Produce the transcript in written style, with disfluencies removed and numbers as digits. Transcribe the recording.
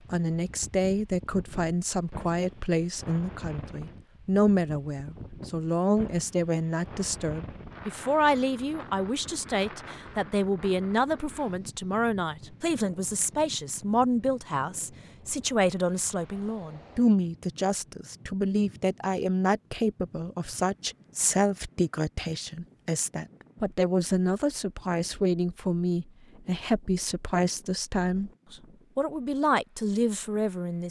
On the next day they could find some quiet place in the country, no matter where, so long as they were not disturbed. Before I leave you, I wish to state that there will be another performance tomorrow night. Cleveland was a spacious, modern-built house situated on a sloping lawn. Do me the justice to believe that I am not capable of such self-degradation as that. But there was another surprise waiting for me, a happy surprise this time. What it would be like to live forever in this